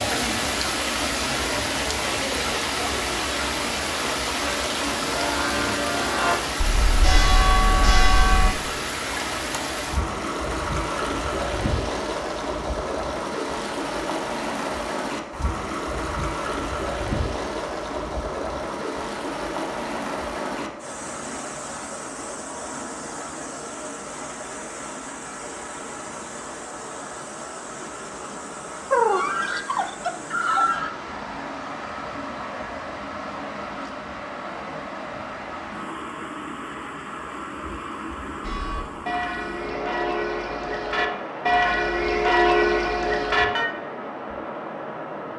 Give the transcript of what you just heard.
(no speech)